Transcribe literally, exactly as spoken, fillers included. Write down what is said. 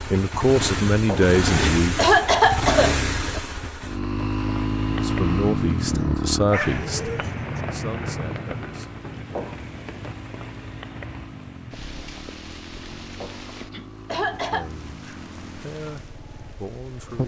In the course of many days and weeks, from northeast to southeast, sunset heavens. Hair born from